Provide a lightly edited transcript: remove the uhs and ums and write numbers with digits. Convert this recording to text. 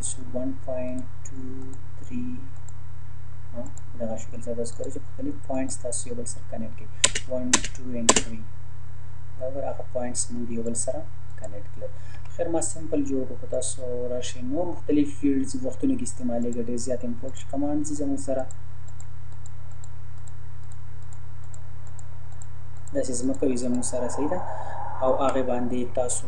So 1.23 دغه شکل سره تاسو کولی چې مختلف پوینټس تاسو یو بل سره کنیکټ کړئ 1 2 and 3 برابر هغه پوینټس موږ یو بل سره کنیکټ کړل خیر ما سمپل جوړ کړو تاسو راشي نو مختلف فیلډز وختونو کې استعمالېږي ډېر زیات امپورټ کمانډز زموږ سره دا چې زموږ کوي زموږ سره صحیح ده او هغه باندې تاسو